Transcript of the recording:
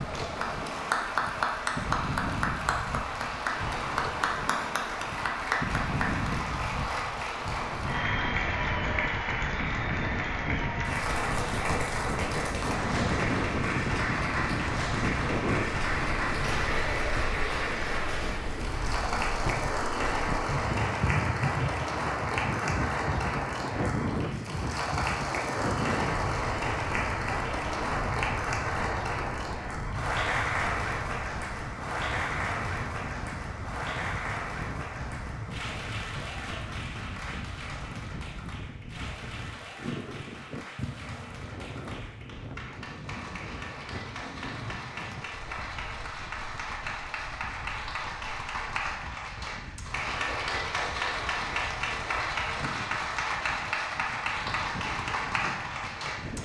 (no speech)